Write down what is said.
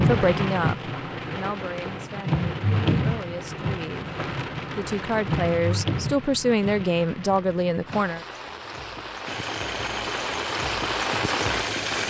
For breaking up, Melbury and Stanley earliest lead. The two card players, still pursuing their game doggedly in the corner.